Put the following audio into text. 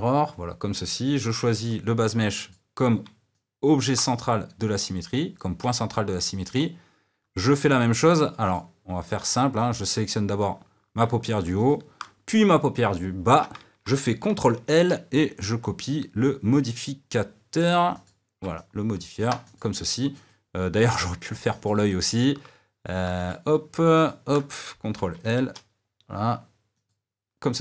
voilà, comme ceci. Je choisis le base mesh comme objet central de la symétrie, comme point central de la symétrie. Je fais la même chose. Alors, on va faire simple, hein. Je sélectionne d'abord ma paupière du haut, puis ma paupière du bas. Je fais CTRL-L et je copie le modificateur. Voilà, le modifieur, comme ceci. D'ailleurs, j'aurais pu le faire pour l'œil aussi. Hop, CTRL-L. Voilà.